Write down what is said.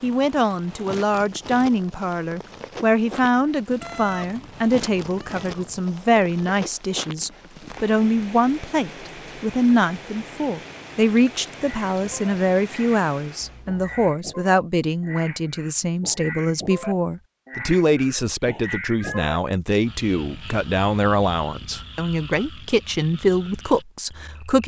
He went on to a large dining parlour, where he found a good fire and a table covered with some very nice dishes, but only one plate with a knife and fork. They reached the palace in a very few hours, and the horse, without bidding, went into the same stable as before. The two ladies suspected the truth now, and they, too, cut down their allowance. Only a great kitchen filled with cooks, cooking